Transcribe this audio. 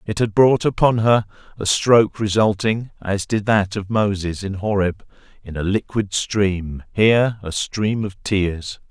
It had brought upon her a stroke resulting, as did that of Moses in Horeb, in a liquid stream, here a stream of tears.